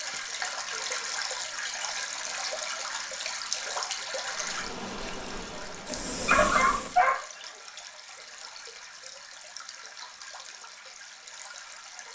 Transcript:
(no speech)